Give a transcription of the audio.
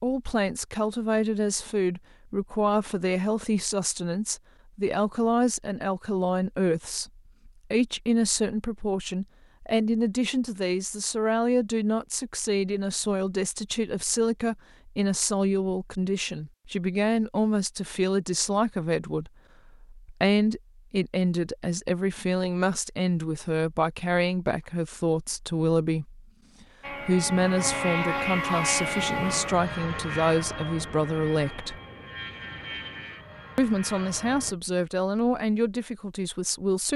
All plants cultivated as food require for their healthy sustenance the alkalis and alkaline earths, each in a certain proportion, and in addition to these, the Cerealia do not succeed in a soil destitute of silica in a soluble condition. She began almost to feel a dislike of Edward, and it ended, as every feeling must end with her, by carrying back her thoughts to Willoughby, whose manners formed a contrast sufficiently striking to those of his brother-elect. Improvements on this house, observed Eleanor, and your difficulties will soon